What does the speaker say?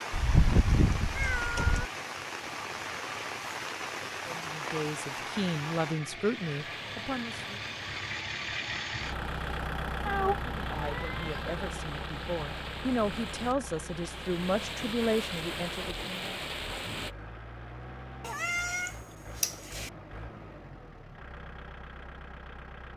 Days of keen, loving scrutiny upon this. How high than we have ever seen it before. You know, he tells us it is through much tribulation we enter the kingdom.